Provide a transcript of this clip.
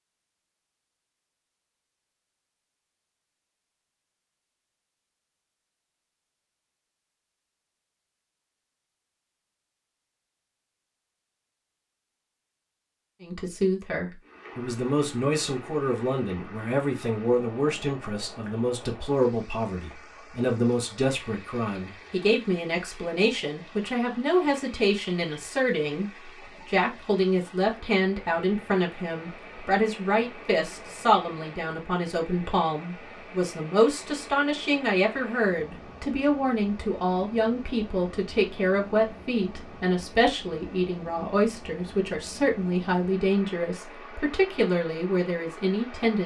To soothe her. It was the most noisome quarter of London, where everything wore the worst impress of the most deplorable poverty, and of the most desperate crime. He gave me an explanation, which I have no hesitation in asserting. Jack, holding his left hand out in front of him, brought his right fist solemnly down upon his open palm. It was the most astonishing I ever heard. To be a warning to all young people to take care of wet feet, and especially eating raw oysters, which are certainly highly dangerous, particularly where there is any tendency